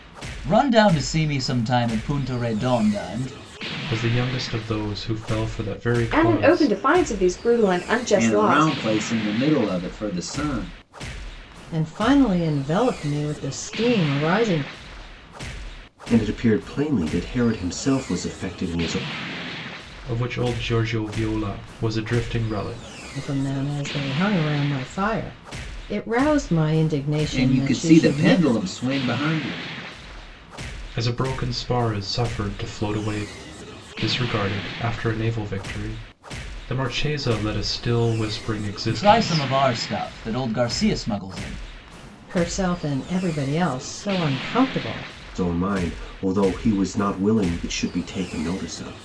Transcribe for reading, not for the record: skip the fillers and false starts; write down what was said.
Run down to see me sometime in Punta Redonda and... Was the youngest of those who fell for that very cause. And in open defiance of these brutal and unjust laws. And a round place in the middle of it for the sun. And finally enveloped me with the steam arising. And it appeared plainly that Herod himself was affected in his own... Of which old Giorgio Viola was a drifting relic. From them as they hung around my fire. It roused my indignation. And you could see the pendulum swing behind you. As a broken spar is suffered to float away, disregarded after a naval victory, the Marchesa led a still, whispering existence. Try some of our stuff that old Garcia smuggles in. Herself and everybody else so uncomfortable. His own mind, although he was not willing it should be taken notice of.